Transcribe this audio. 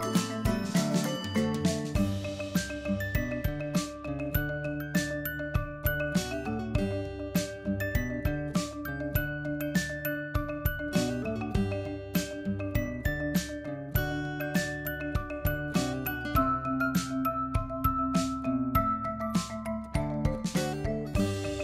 (no speech)